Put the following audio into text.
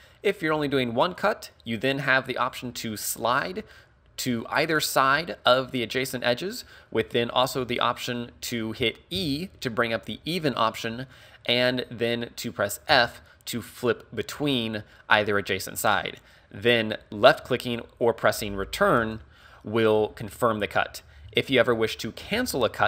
If you're only doing one cut, you then have the option to slide to either side of the adjacent edges, with then also the option to hit E to bring up the even option, and then to press F to flip between either adjacent side. Then left clicking or pressing return will confirm the cut. If you ever wish to cancel a cut,